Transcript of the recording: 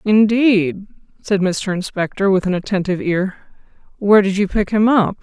"Indeed," said Mr. Inspector with an attentive ear. "Where did you pick him up?"